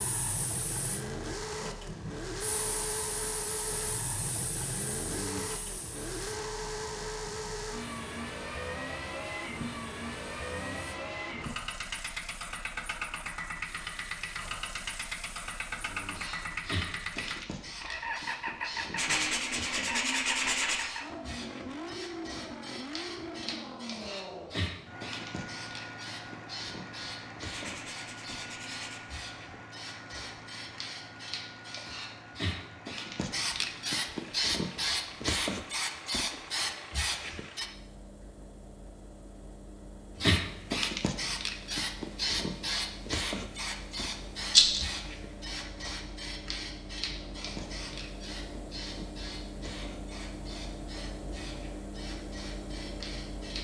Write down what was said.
(no speech)